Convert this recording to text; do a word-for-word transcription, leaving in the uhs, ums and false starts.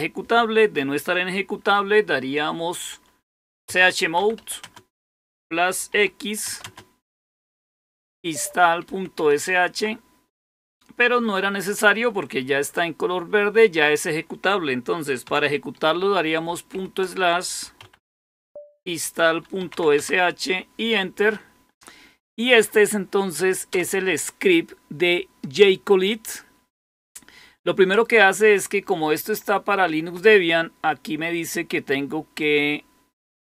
ejecutable. De no estar en ejecutable daríamos chmod plus x install.sh, pero no era necesario porque ya está en color verde, ya es ejecutable. Entonces para ejecutarlo daríamos punto slash install.sh y enter. Y este es entonces es el script de jcolit. Lo primero que hace es que como esto está para Linux Debian, aquí me dice que tengo que